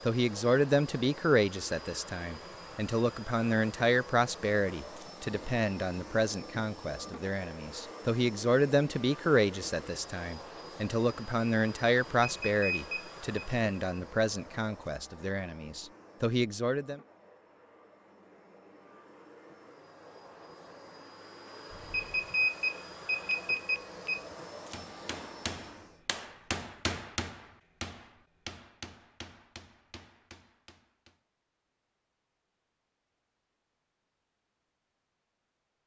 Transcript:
though he exhorted them to be courageous at this time, and to look upon their entire prosperity to depend on the present conquest of their enemies. Though he exhorted them to be courageous at this time, and to look upon their entire prosperity to depend on the present conquest of their enemies. Though he exhorted them...